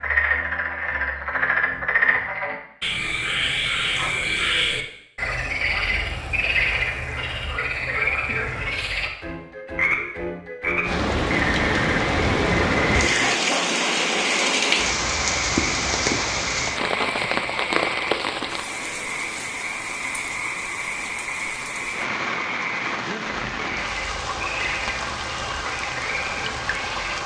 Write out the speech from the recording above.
(no speech)